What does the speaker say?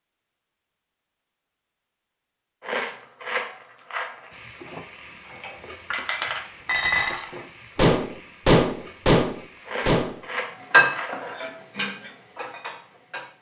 (no speech)